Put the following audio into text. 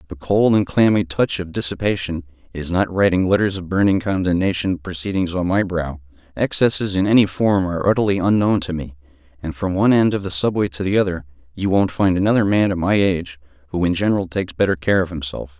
The cold and clammy touch of dissipation is not writing letters of burning condemnation proceedings on my brow. Excesses in any form are utterly unknown to me, and from one end of the subway to the other, you won't find another man at my age who in general takes better care of himself.